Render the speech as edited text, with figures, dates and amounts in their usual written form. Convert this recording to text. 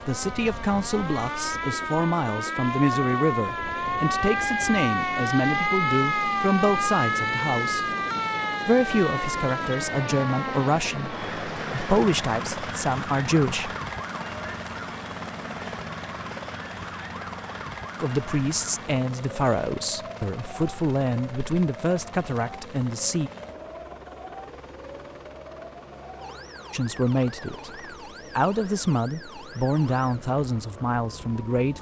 The city of Council Bluffs is 4 miles from the Missouri River and takes its name, as many people do, from both sides of the house. Very few of his characters are German or Russian. Of Polish types, some are Jewish. Of the priests and the pharaohs, a fruitful land between the first cataract and the sea. Were made to it. Out of this mud, borne down thousands of miles from the great